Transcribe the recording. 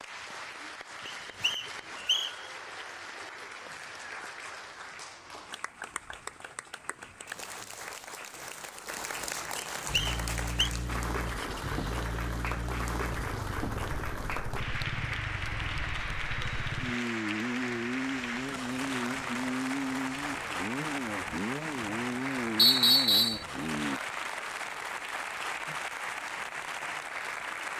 (no speech)